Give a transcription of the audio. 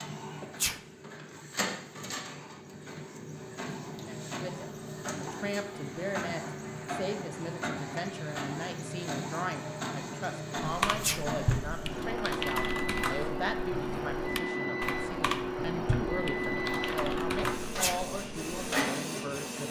Cramped and baronet saved this miniature adventure in a night scene of drawing. I trust all my soul I did not betray myself. I owe that duty to my position of concealment, and too early for me. So I'll make a call or two on the birds that